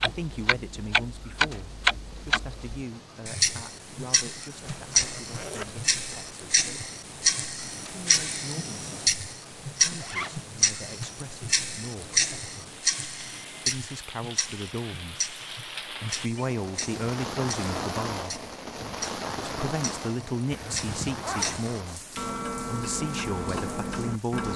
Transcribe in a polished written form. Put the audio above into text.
I think you read it to me once before, just after you, just after Alex was off to Texas. In the late northern countries are neither expressive nor effective. Brings his carols to the dawn, and bewails the early closing of the bar, which prevents the little nips he seeks each morn, on the seashore where the fatling boulders